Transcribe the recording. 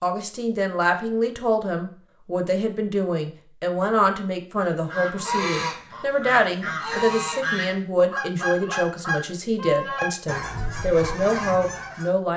Augustine then laughingly told him what they had been doing, and went on to make fun of the whole proceeding, never doubting but that the sick man would enjoy the joke as much as he did. There was no hope, no light.